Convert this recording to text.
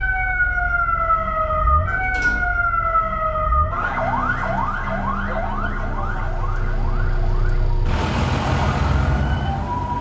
(no speech)